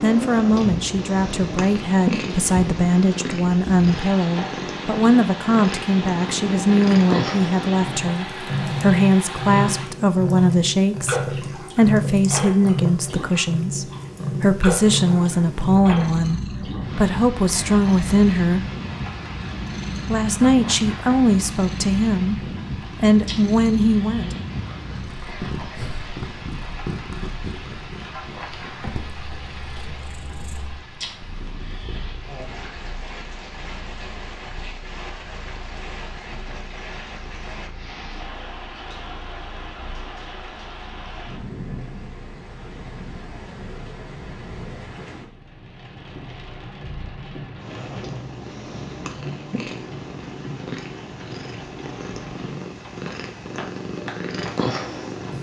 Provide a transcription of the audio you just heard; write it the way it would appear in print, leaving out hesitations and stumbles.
Then for a moment she dropped her bright head beside the bandaged one on the pillow, but when the Vicomte came back she was kneeling where he had left her, her hands clasped over one of the shakes, and her face hidden against the cushions. Her position was an appalling one, but hope was strong within her. Last night she only spoke to him, and when he went.